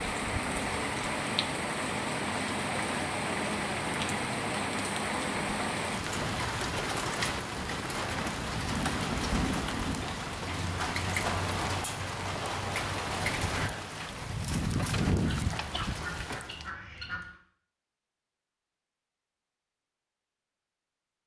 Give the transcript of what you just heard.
(no speech)